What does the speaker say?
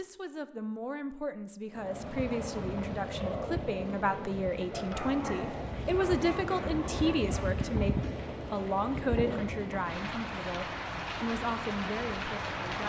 This was of the more importance because, previous to the introduction of clipping about the year 1820, it was a difficult and tedious work to make a long-coated hunter dry and comfortable, and was often very imperfectly done.